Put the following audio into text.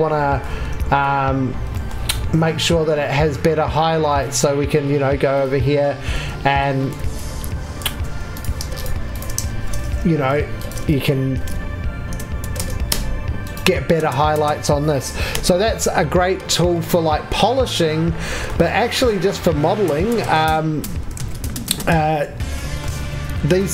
want to make sure that it has better highlights, so we can, you know, go over here and, you know, you can get better highlights on this. So that's a great tool for like polishing, but actually just for modeling, these